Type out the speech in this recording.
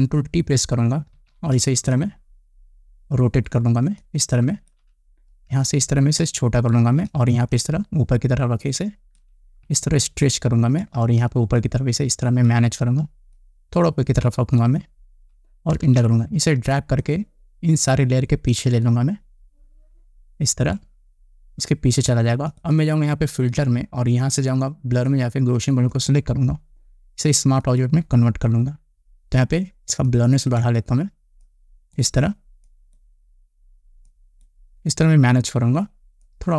Ctrl T press करूँगा और इसे इस तरह में रोटेट कर लूँगा मैं, इस तरह में, यहाँ से इस तरह में इसे छोटा कर लूँगा मैं और यहाँ पे इस तरह ऊपर की तरफ रखे इसे इस तरह स्ट्रेच करूँगा मैं और यहाँ पे ऊपर की तरफ इसे इस तरह में मैनेज करूँगा, थोड़ा ऊपर की तरफ रखूँगा मैं और इंटर करूँगा। इसे ड्रैग करके इन सारे लेयर के पीछे ले लूँगा मैं, इस तरह इसके पीछे चला जाएगा। अब मैं जाऊँगा यहाँ पे फिल्टर में और यहाँ से जाऊँगा ब्लर में या फिर गॉसियन ब्लर को सिलेक्ट करूँगा, इसे स्मार्ट ऑब्जेक्ट में कन्वर्ट कर लूँगा। तो यहाँ पे इसका ब्लरनेस बढ़ा लेता हूँ मैं, इस तरह मैं मैनेज करूँगा, थोड़ा